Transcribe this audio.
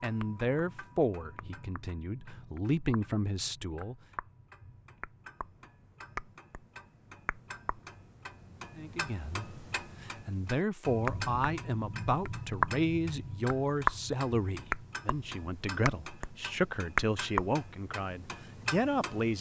And therefore," he continued, leaping from his stool, "and therefore I am about to raise your salary." Then she went to Grethel, shook her till she awoke, and cried, "Get up, lazy